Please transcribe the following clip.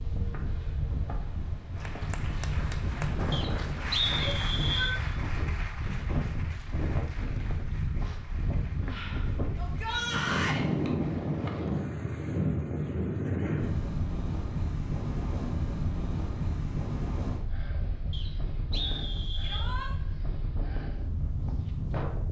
(no speech)